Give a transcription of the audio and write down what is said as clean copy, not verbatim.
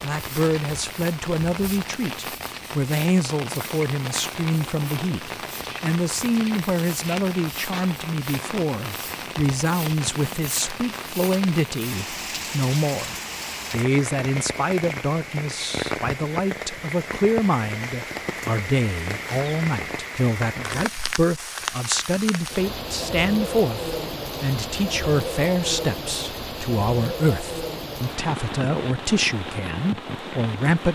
Blackbird has fled to another retreat, where the hazels afford him a screen from the heat, and the scene where his melody charmed me before resounds with his sweet flowing ditty no more. Days that in spite of darkness, by the light of a clear mind, are day all night, till that ripe birth of studied fate stand forth, and teach her fair steps to our earth. Taffeta or tissue can, or rampant